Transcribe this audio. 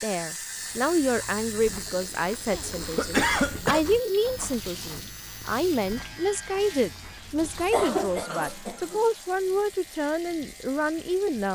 There. Now you're angry because I said simpleton. I didn't mean simpleton. I meant misguided. Misguided, Rosebud. Suppose one were to turn and run even now.